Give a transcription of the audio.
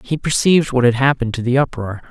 He perceived what had happened to the uproar.